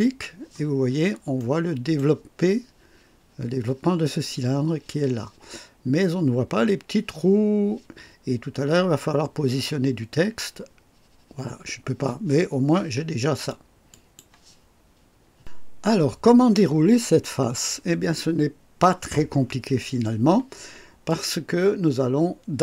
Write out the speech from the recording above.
Et vous voyez, on voit le développement de ce cylindre qui est là. Mais on ne voit pas les petits trous. Et tout à l'heure, il va falloir positionner du texte. Voilà, je ne peux pas, mais au moins j'ai déjà ça. Alors, comment dérouler cette face? Eh bien, ce n'est pas très compliqué finalement, parce que nous allons